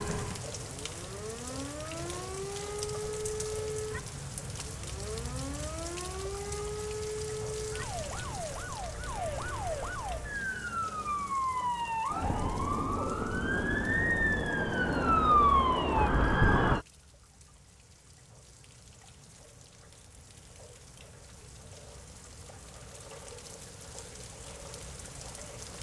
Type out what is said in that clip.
(no speech)